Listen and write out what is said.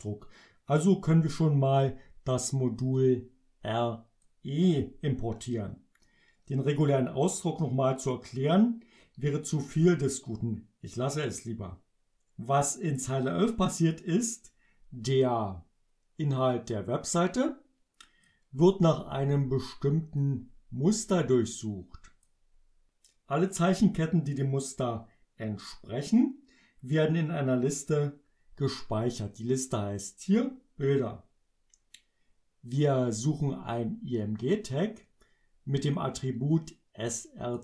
Knopfdruck. Also können wir schon mal das Modul RE importieren. Den regulären Ausdruck nochmal zu erklären, wäre zu viel des Guten. Ich lasse es lieber. Was in Zeile 11 passiert ist, der Inhalt der Webseite wird nach einem bestimmten Muster durchsucht. Alle Zeichenketten, die dem Muster entsprechen, werden in einer Liste gespeichert. Die Liste heißt hier Bilder. Wir suchen ein IMG-Tag mit dem Attribut src.